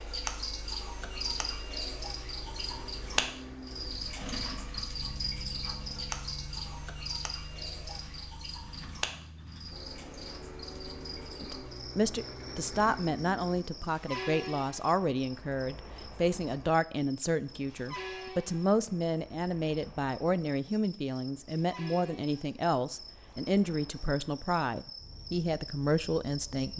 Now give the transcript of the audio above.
The stop meant not only to pocket a great loss already incurred, facing a dark and uncertain future, but to most men animated by ordinary human feelings it meant more than anything else, an injury to personal pride. He had the commercial instinct